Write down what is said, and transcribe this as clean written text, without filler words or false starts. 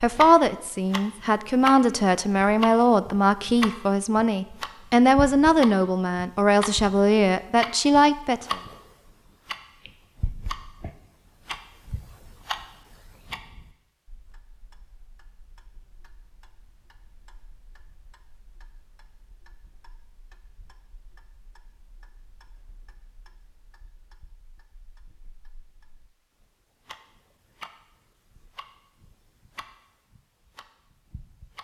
Her father, it seems, had commanded her to marry my lord, the Marquis, for his money. And there was another nobleman, or else a chevalier, that she liked better.